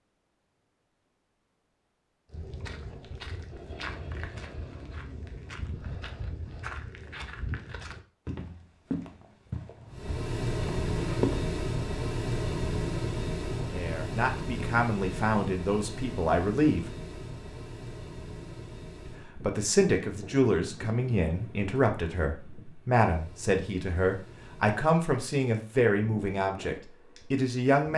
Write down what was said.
Not to be commonly found in those people I relieve. But the syndic of the jewelers coming in interrupted her. "Madam," said he to her, "I come from seeing a very moving object. It is a young